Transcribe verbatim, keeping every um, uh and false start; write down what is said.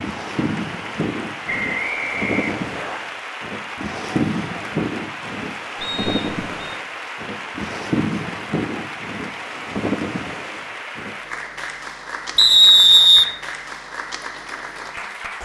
(no speech)